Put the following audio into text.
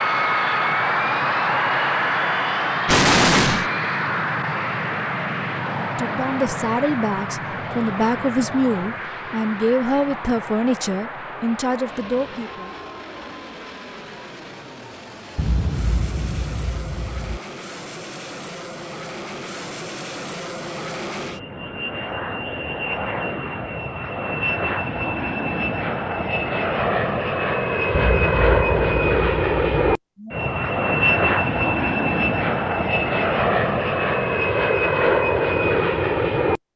Took down the saddlebags from the back of his mule and gave her with her furniture in charge of the doorkeeper.